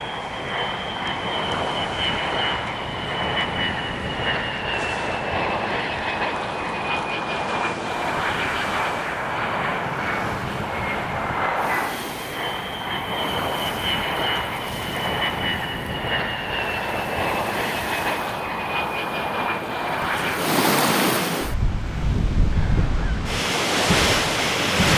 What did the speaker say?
(no speech)